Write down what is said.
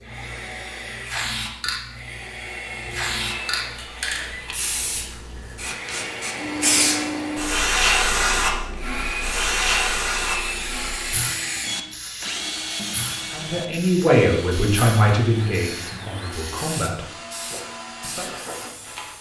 Is there any way with which I might have engaged in honorable combat?